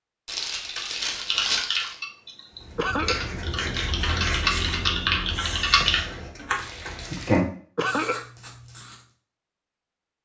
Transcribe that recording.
Okay.